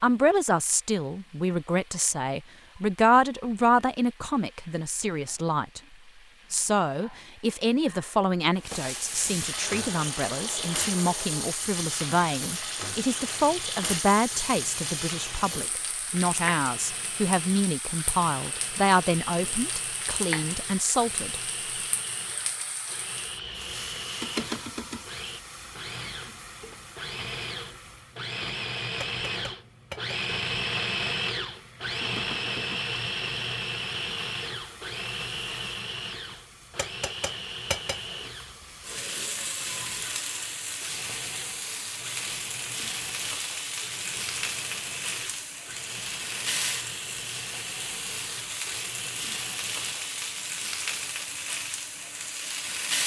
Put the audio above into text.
Umbrellas are still, we regret to say, regarded rather in a comic than a serious light. So, if any of the following anecdotes seem to treat of umbrellas in too mocking or frivolous a vein, it is the fault of the bad taste of the British public, not ours, who have merely compiled. They are then opened, cleaned and salted.